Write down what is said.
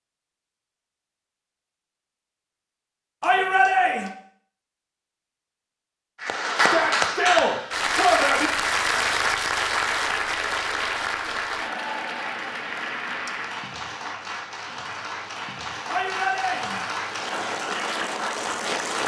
Are you ready? Stand still. Are you ready?